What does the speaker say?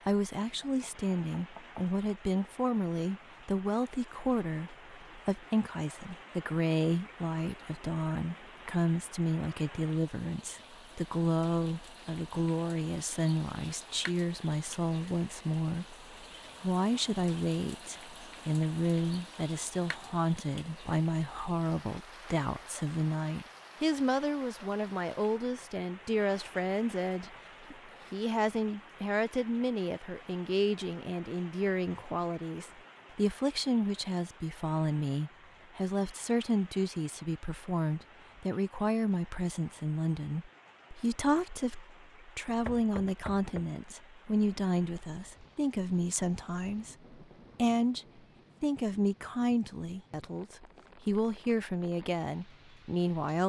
I was actually standing in what had been formerly the wealthy quarter of Enkhuizen. The gray light of dawn comes to me like a deliverance. The glow of a glorious sunrise cheers my soul once more. Why should I wait in the room that is still haunted by my horrible doubts of the night? His mother was one of my oldest and dearest friends, and he has inherited many of her engaging and endearing qualities. The affliction which has befallen me has left certain duties to be performed that require my presence in London. You talked of traveling on the continent when you dined with us. Think of me sometimes, and think of me kindly. Settled. He will hear from me again. Meanwhile,